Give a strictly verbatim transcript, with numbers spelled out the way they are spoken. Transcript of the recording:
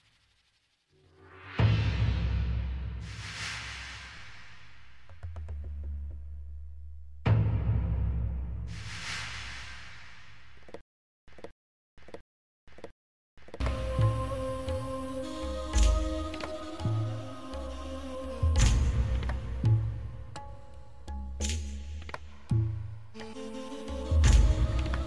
(no speech)